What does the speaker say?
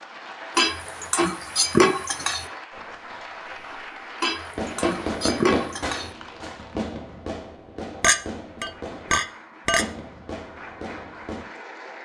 (no speech)